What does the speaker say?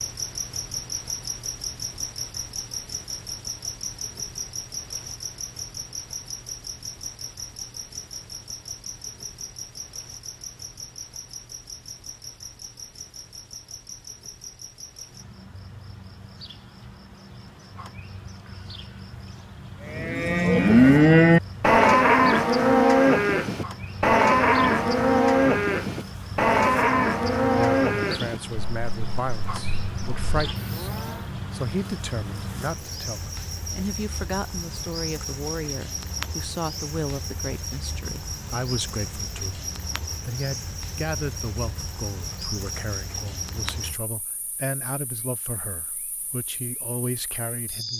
Was mad with violence, would frighten us, so he determined not to tell them. And have you forgotten the story of the warrior who sought the will of the great mystery? I was grateful too, that he had gathered the wealth of gold we were carrying home in Lucy's trouble, and out of his love for her, which he always carried hidden